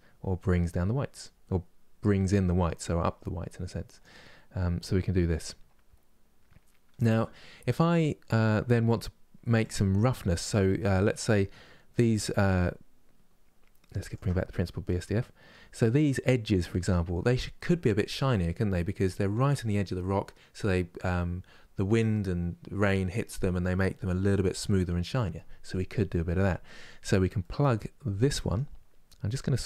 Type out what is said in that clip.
or brings down the whites, or brings in the whites, so up the whites in a sense. So we can do this. Now, if I then want to make some roughness, so let's say these, let's bring back the principled BSDF. So these edges, for example, they could be a bit shinier, couldn't they? Because they're right on the edge of the rock, so they the wind and rain hits them and they make them a little bit smoother and shinier. So we could do a bit of that. So we can plug this one. I'm just going to